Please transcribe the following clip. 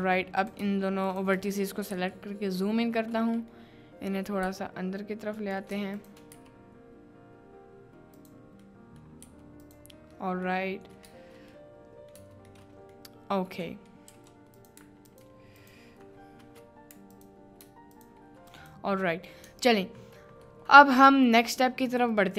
Right, अब इन दोनों vertices को सेलेक्ट करके जूम इन करता हूँ, इन्हें थोड़ा सा अंदर की तरफ ले आते हैं। ऑलराइट, ओके, ऑलराइट, चलें अब हम नेक्स्ट स्टेप की तरफ बढ़ते